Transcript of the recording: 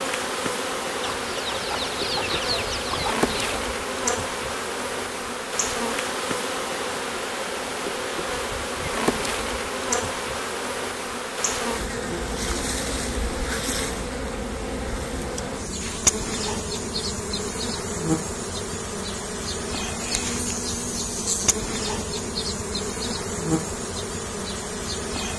(no speech)